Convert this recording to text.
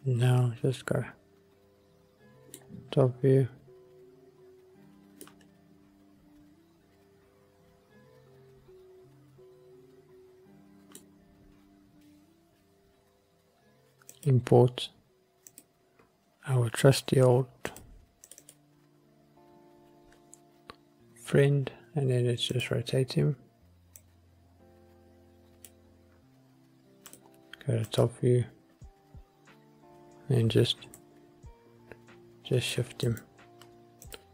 No, just go. Top view. Import our trusty old friend, and then let's just rotate him. Go to top view, and just shift him.